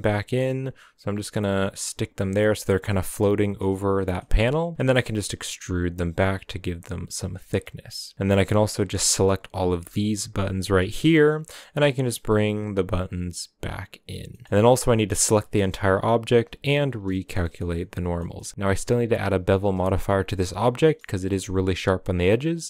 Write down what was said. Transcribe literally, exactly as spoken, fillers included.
back in. So I'm just gonna stick them there so they're kind of floating over that panel. And then I can just extrude them back to give them some thickness. And then I can also just select all of these buttons right here, and I can just bring the buttons back in. And then also I need to select the entire object and recalculate the normals. Now I still need to add a bevel modifier to this object because it is really sharp on the edges.